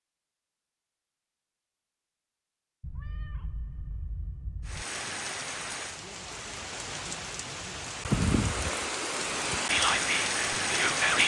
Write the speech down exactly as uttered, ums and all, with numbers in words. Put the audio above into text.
Behind me, you very